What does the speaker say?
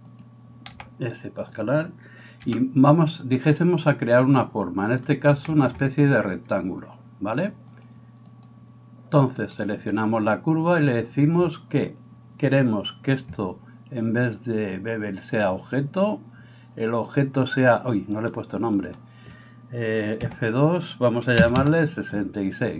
para escalar. Y dijésemos a crear una forma, en este caso una especie de rectángulo, ¿vale? Entonces seleccionamos la curva y le decimos que queremos que esto, en vez de bevel, sea objeto. El objeto sea, no le he puesto nombre, F2, vamos a llamarle 66.